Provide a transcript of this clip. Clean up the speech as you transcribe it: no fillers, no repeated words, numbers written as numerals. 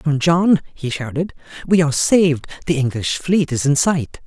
"John," he shouted, "we are saved! The English fleet is in sight!"